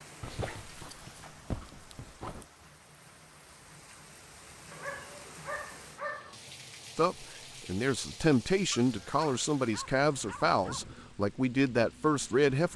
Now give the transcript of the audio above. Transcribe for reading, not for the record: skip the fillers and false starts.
Up, and there's the temptation to collar somebody's calves or fowls like we did that first red heifer.